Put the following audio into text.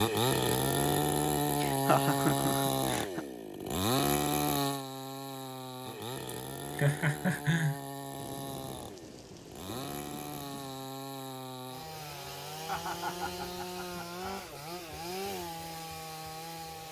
(no speech)